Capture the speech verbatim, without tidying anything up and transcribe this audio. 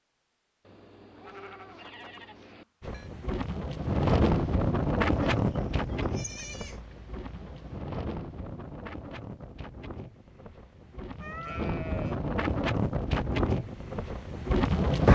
(no speech)